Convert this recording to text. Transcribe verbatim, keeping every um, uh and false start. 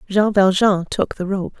Jean Valjean took the rope.